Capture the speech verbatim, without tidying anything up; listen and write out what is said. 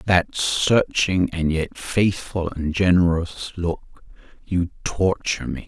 That searching and yet faithful and generous look, you torture me.